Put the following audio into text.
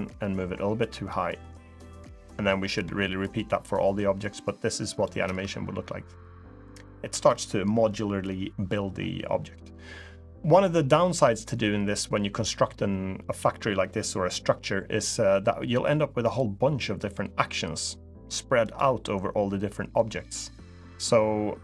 and move it a little bit too high. And then we should really repeat that for all the objects, but this is what the animation would look like. It starts to modularly build the object. One of the downsides to doing this when you construct a factory like this or a structure is that you'll end up with a whole bunch of different actions spread out over all the different objects. So